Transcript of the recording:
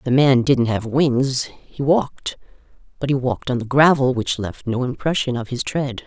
The man didn't have wings, he walked. But he walked on the gravel, which left no impression of his tread.